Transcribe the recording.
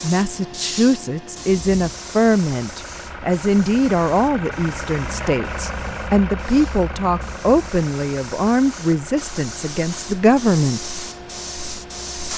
Massachusetts is in a ferment, as indeed are all the eastern states, and the people talk openly of armed resistance against the government.